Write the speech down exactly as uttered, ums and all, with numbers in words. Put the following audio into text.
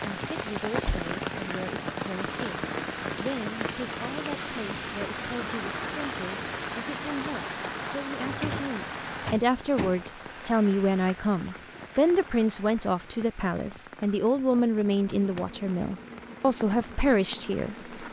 and stick with the place and where it's very thin. Then kiss all that place where it tells you its status as it will work till you ascertain it. And afterward tell me when I come. Then the prince went off to the palace, and the old woman remained in the watermill. Also have perished here.